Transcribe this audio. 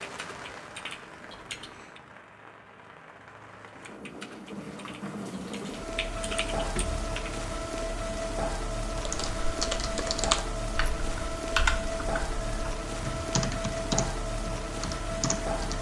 (no speech)